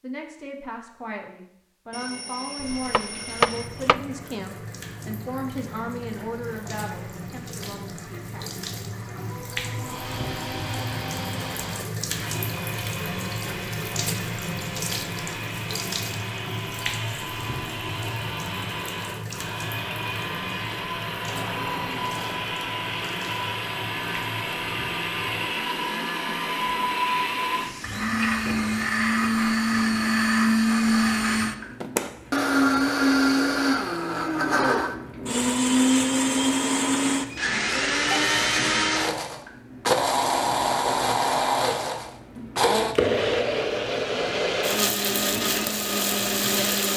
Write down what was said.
The next day passed quietly, but on the following morning Hannibal quitted his camp and formed his army in order of battle to tempt the Romans to attack.